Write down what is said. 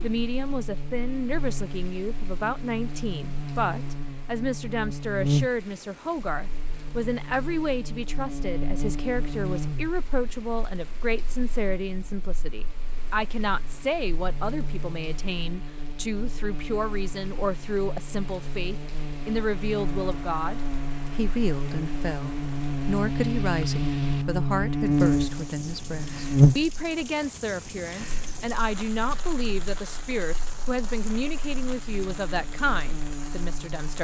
The medium was a thin, nervous-looking youth of about 19, but, as Mr. Dempster assured Mr. Hogarth, was in every way to be trusted, as his character was irreproachable and of great sincerity and simplicity. I cannot say what other people may attain to through pure reason or through a simple faith in the revealed will of God. He reeled and fell, nor could he rise again, for the heart had burst within his breast. We prayed against their appearance, and I do not believe that the spirit who has been communicating with you was of that kind, said Mr. Dempster.